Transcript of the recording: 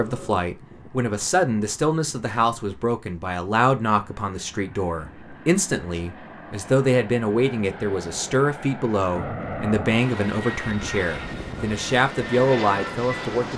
of the flight, when of a sudden the stillness of the house was broken by a loud knock upon the street door. Instantly, as though they had been awaiting it, there was a stir of feet below, and the bang of an overturned chair. Then a shaft of yellow light fell athwart the